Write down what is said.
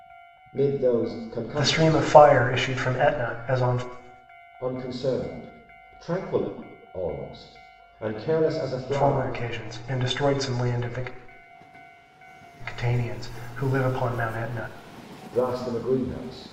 Mid those concussions. The stream of fire issued from Etna as on... Unconcerned, tranquil almost, and careless as a flower. Former occasions, and destroyed some land of the Catanians who live upon Mount Etna. Grasped in a greenhouse.